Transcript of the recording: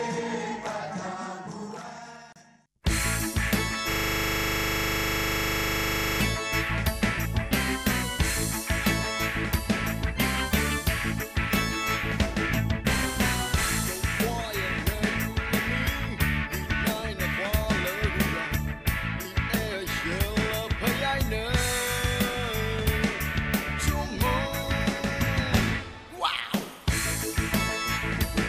(no speech)